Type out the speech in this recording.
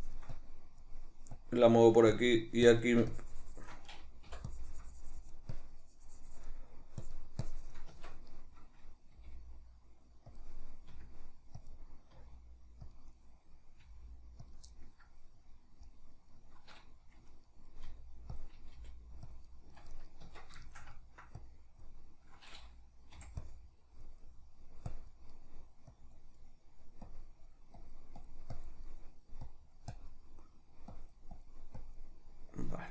La muevo por aquí y aquí vale.